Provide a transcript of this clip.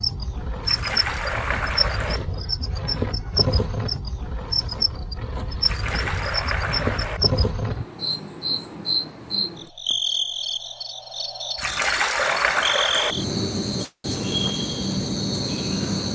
(no speech)